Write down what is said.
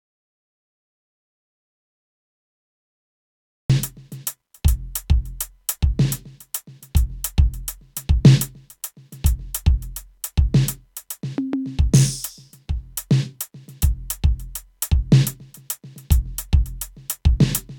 (no speech)